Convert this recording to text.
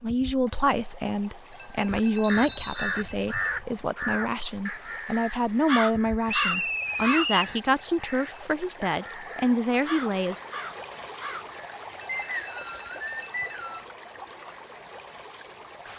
My usual twice, and my usual nightcap, as you say, is what's my ration, and I've had no more than my ration. Under that, he got some turf for his bed, and there he lay as...